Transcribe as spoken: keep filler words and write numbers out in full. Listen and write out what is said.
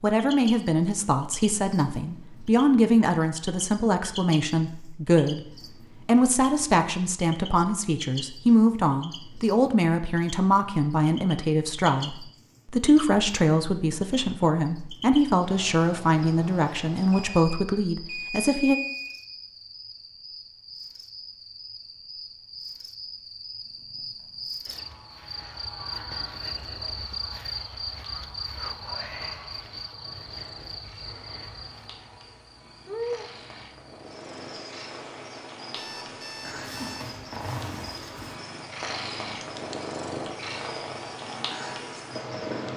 Whatever may have been in his thoughts, he said nothing, beyond giving utterance to the simple exclamation, "Good." And with satisfaction stamped upon his features, he moved on, the old mare appearing to mock him by an imitative stride. The two fresh trails would be sufficient for him, and he felt as sure of finding the direction in which both would lead as if he had